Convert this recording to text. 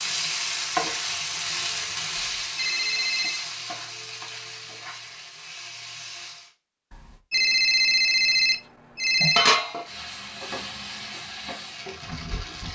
(no speech)